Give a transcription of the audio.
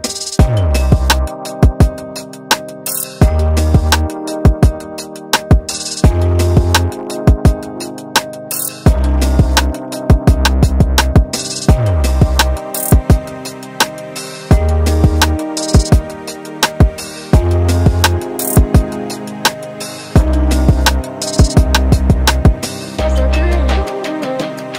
(no speech)